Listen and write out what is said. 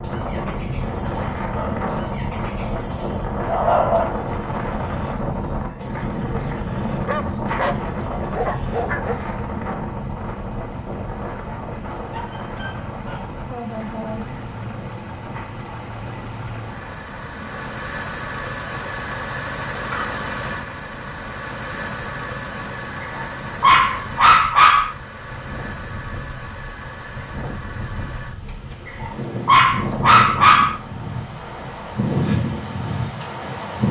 (no speech)